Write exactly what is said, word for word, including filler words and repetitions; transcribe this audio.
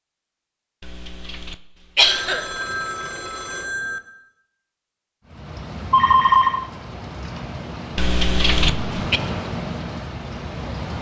(no speech)